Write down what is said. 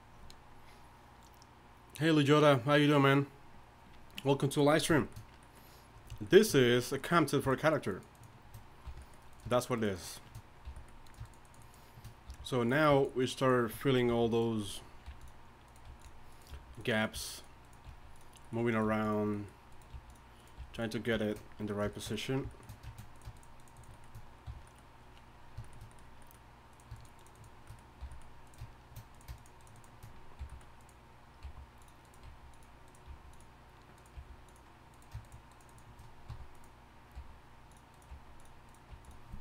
Hey Lujota, how you doing, man? Welcome to a live stream. This is a content for a character. That's what it is. So now we start filling all those gaps, moving around, trying to get it in the right position.